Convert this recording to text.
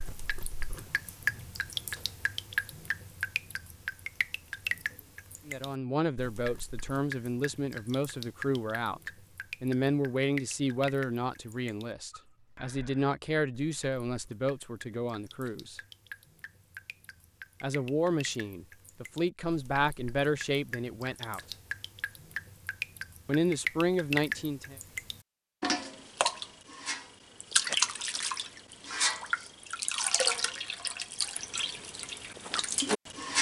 That on one of their boats, the terms of enlistment of most of the crew were out, and the men were waiting to see whether or not to re-enlist, as they did not care to do so unless the boats were to go on the cruise. As a war machine, the fleet comes back in better shape than it went out. When in the spring of 1910,